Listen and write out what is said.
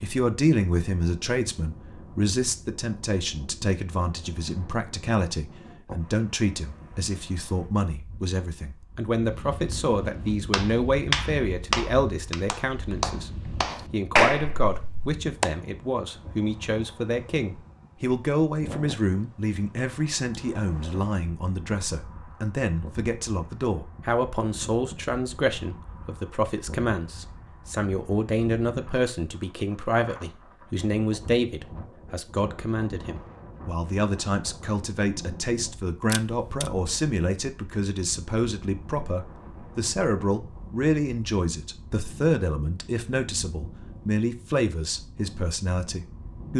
If you are dealing with him as a tradesman, resist the temptation to take advantage of his impracticality and don't treat him as if you thought money was everything. And when the prophet saw that these were no way inferior to the eldest in their countenances, he inquired of God which of them it was whom he chose for their king. He will go away from his room, leaving every cent he owns lying on the dresser, and then forget to lock the door. How upon Saul's transgression of the prophet's commands, Samuel ordained another person to be king privately, whose name was David, as God commanded him. While the other types cultivate a taste for grand opera or simulate it because it is supposedly proper, the cerebral really enjoys it. The third element, if noticeable, merely flavours his personality.